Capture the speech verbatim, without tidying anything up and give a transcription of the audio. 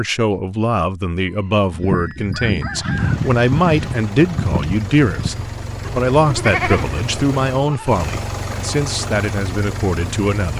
show of love than the above word contains, when I might and did call you dearest. But I lost that privilege through my own folly, since that it has been accorded to another.